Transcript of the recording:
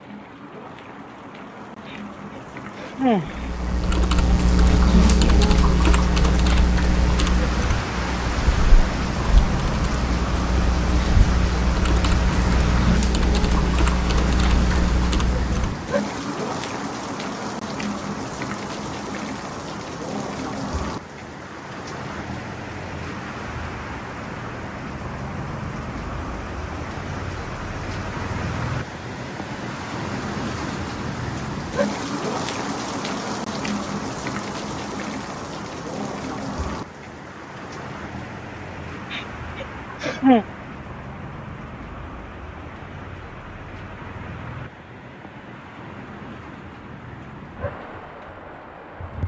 (no speech)